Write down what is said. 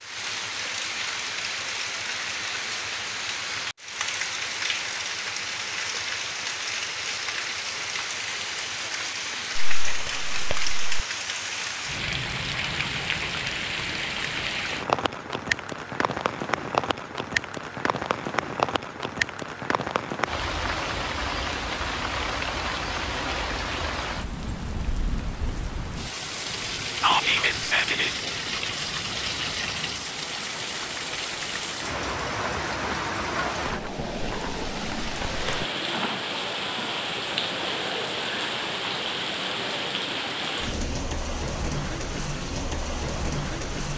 Copy accepted.